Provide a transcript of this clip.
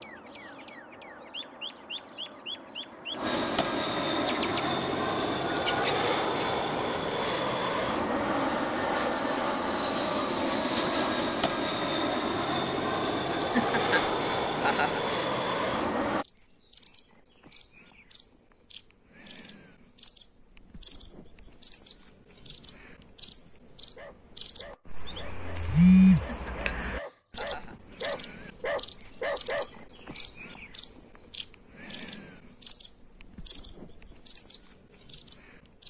(no speech)